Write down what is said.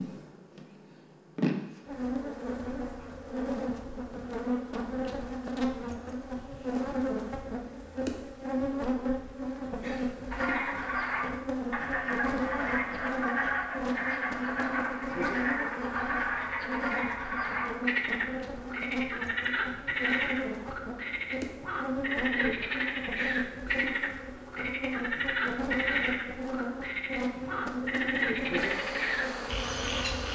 (no speech)